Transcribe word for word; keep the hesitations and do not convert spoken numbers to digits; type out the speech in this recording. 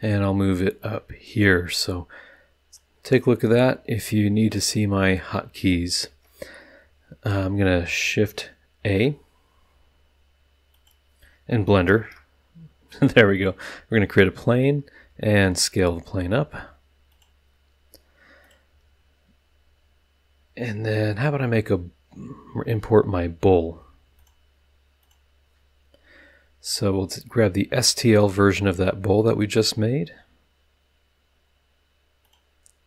and I'll move it up here. So take a look at that if you need to see my hotkeys. Uh, I'm going to Shift A and Blender. There we go. We're going to create a plane and scale the plane up. And then how about I make a import my bowl. So we'll grab the S T L version of that bowl that we just made.